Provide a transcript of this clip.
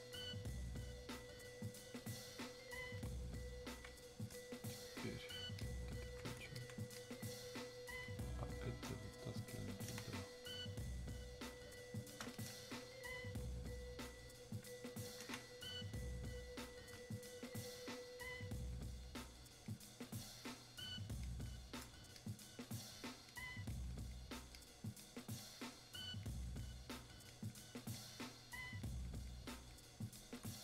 Теперь переключим. А это вытаскиваем туда.